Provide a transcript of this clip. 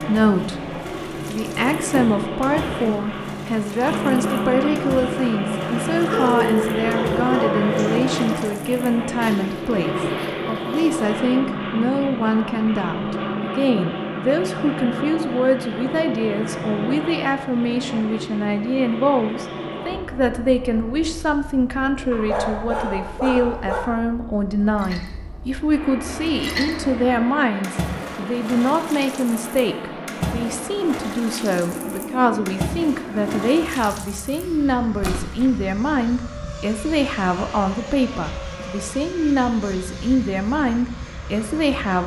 Note: the axiom of Part 4 has reference to particular things insofar as they are regarded in relation to a given time and place. Of this, I think, no one can doubt. Again, those who confuse words with ideas or with the affirmation which an idea involves think that they can wish something contrary to what they feel, affirm, or deny. If we could see into their minds, they do not make a mistake. They seem to do so because we think that they have the same numbers in their mind as they have on the paper. The same numbers in their mind as they have